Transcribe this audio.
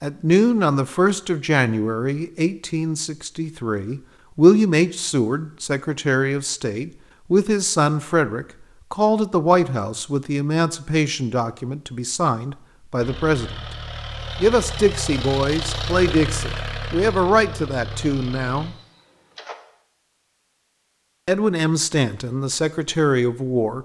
At noon on the 1st of January, 1863, William H. Seward, Secretary of State, with his son Frederick, called at the White House with the emancipation document to be signed by the President. "Give us Dixie, boys. Play Dixie. We have a right to that tune now." Edwin M. Stanton, the Secretary of War,